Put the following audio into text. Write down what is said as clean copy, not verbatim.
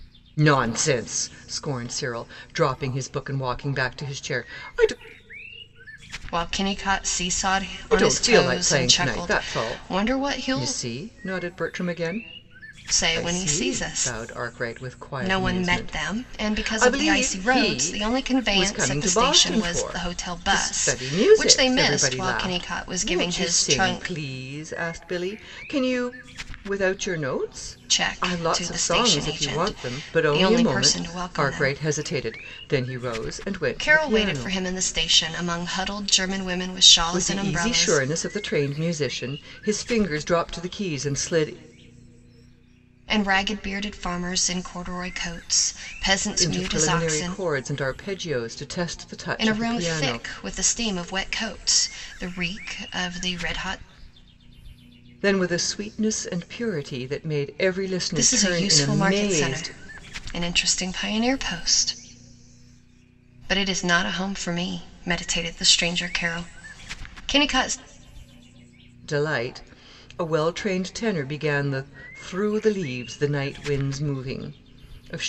"Nonsense!" scorned Cyril, dropping his book and walking back to his chair. While Kennicott seesawed on his toes and chuckled. That's all. Wonder what he'll... You see? Nodded Bertram again. Say when he sees us. Bowed Arkwright with quiet No one met them, and because of the icy roads, the only conveyance at the station was the hotel bus, which they missed while Kennicott was giving his trunk. Please, asked Billy. Can you, without your notes? Check. I have lots of songs if you want them, but only a moment. Arkwright hesitated. Then he rose and went. Carol waited for him in the station among huddled German women with shawls and umbrellas. With the easy sureness of the trained musician, his fingers dropped to the keys and slid. And ragged bearded farmers in corduroy coats, peasants mute as oxen, chords and arpeggios to test the touch in a room thick with the steam of wet coats, the reek of the red-hot. Then with a sweetness and purity that made every listener turn in amazed. This is a useful market center, an interesting pioneer post. But it is not a home for me, meditated the stranger Carol. Kennicott's delight, a well-trained tenor began the "Through the leaves the night wind's moving" of